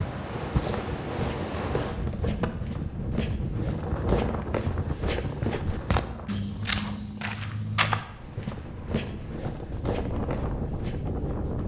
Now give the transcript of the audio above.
(no speech)